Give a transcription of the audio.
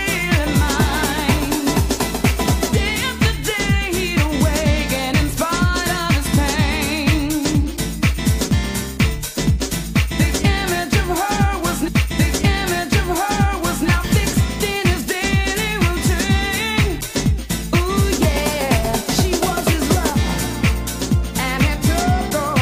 (no speech)